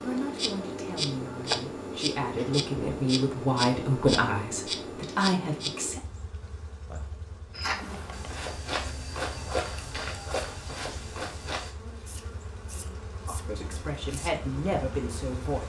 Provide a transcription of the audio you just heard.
"You're not going to tell me, are you," she added, looking at me with wide open eyes, "that I have accepted?" Oscar's expression had never been so void.